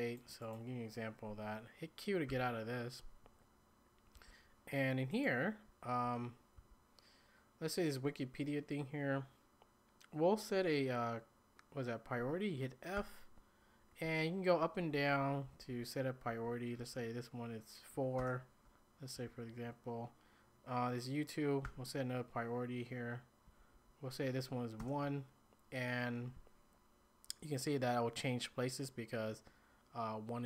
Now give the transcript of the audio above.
So I'm giving you an example of that. Hit Q to get out of this. And in here, let's say this Wikipedia thing here. We'll set a priority. Hit F, and you can go up and down to set a priority. Let's say this one is 4. Let's say, for example, this YouTube. We'll set another priority here. We'll say this one is 1, and you can see that I will change places because 1